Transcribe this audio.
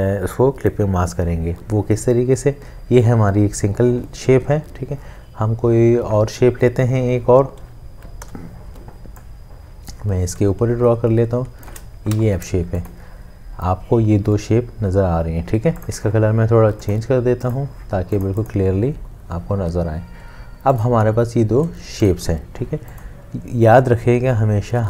उसको clipping mask करेंगे। वो किस तरीके से, ये हमारी एक सिंगल शेप है, ठीक है। हम कोई और शेप लेते हैं, एक और मैं इसके ऊपर ही ड्रॉ कर लेता हूँ। ये एफ शेप है, आपको ये दो शेप नज़र आ रही हैं, ठीक है। इसका कलर मैं थोड़ा चेंज कर देता हूँ ताकि बिल्कुल क्लियरली आपको नज़र आए। अब हमारे पास ये दो शेप्स हैं, ठीक है। याद रखिएगा हमेशा